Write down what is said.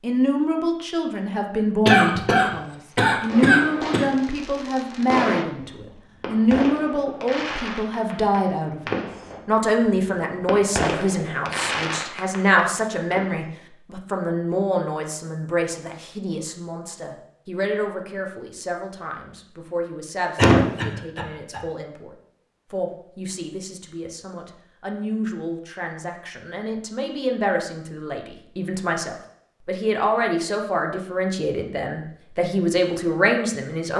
Innumerable children have been born into the cause. Innumerable young people have married into it. Innumerable old people have died out of it. Not only from that noisome prison house, which has now such a memory, but from the more noisome embrace of that hideous monster. He read it over carefully several times before he was satisfied that he had taken in its full import. For, you see, this is to be a somewhat unusual transaction, and it may be embarrassing to the lady, even to myself. But he had already so far differentiated them that he was able to arrange them in his own